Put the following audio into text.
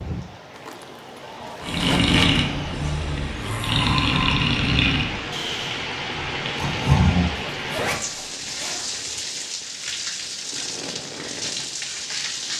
(no speech)